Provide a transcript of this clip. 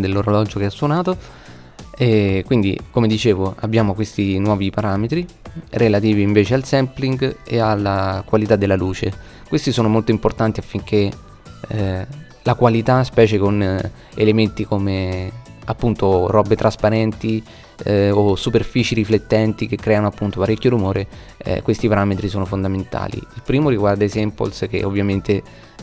dell'orologio che ha suonato. E quindi, come dicevo, abbiamo questi nuovi parametri relativi invece al sampling e alla qualità della luce. Questi sono molto importanti affinché la qualità, specie con elementi come appunto robe trasparenti o superfici riflettenti che creano appunto parecchio rumore, questi parametri sono fondamentali. Il primo riguarda i samples, che ovviamente